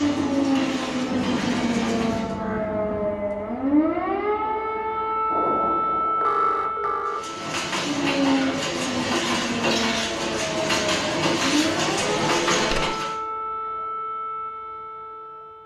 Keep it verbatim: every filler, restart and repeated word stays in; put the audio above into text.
(no speech)